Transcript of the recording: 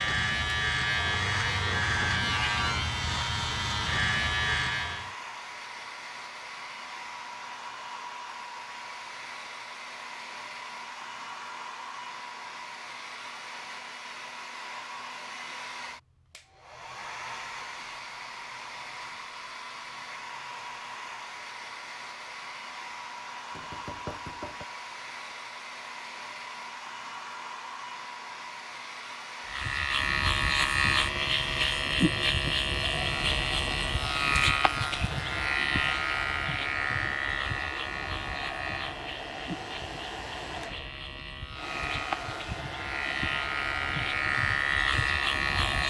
(no speech)